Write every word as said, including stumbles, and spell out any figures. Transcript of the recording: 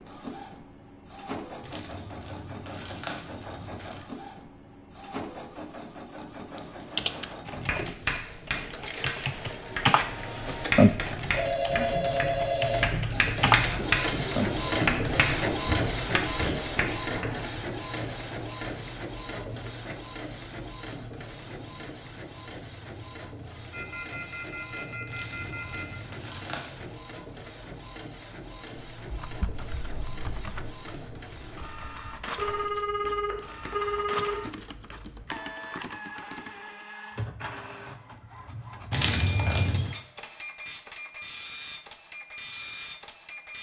(no speech)